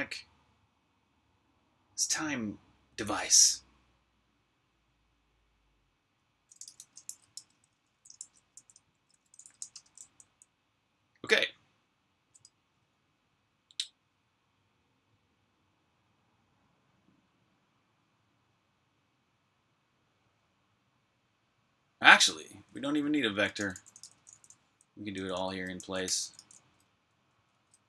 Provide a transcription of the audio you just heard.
This time device. Okay. Actually, we don't even need a vector. We can do it all here in place.